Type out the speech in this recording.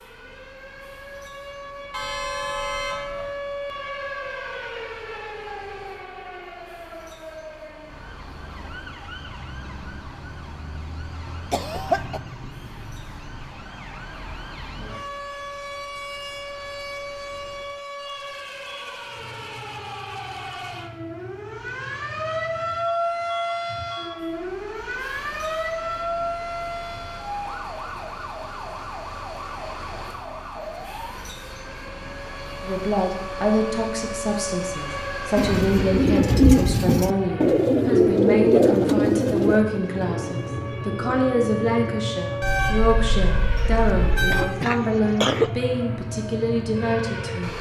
Your blood, other toxic substances, such as Indian hemp or stramonium, has been mainly confined to the working classes. The colliers of Lancashire, Yorkshire, Durham and Northumberland being particularly devoted to it.